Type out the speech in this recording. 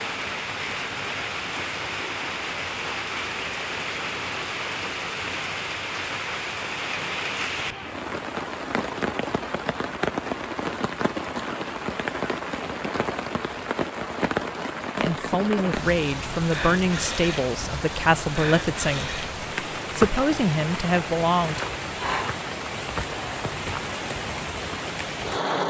and foaming with rage from the burning stables of the Castle Berlifitzing, supposing him to have belonged